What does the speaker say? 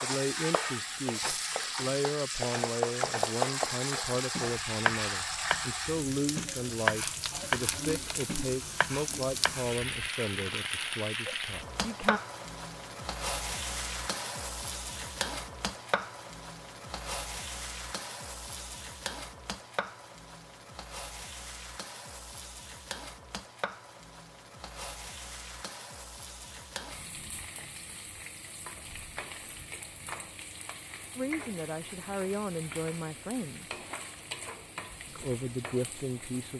It lay inches deep, layer upon layer of one tiny particle upon another, and so loose and light that a thick, opaque, smoke-like column ascended at the slightest touch. You can't. Reason that I should hurry on and join my friends. Over the drifting piece of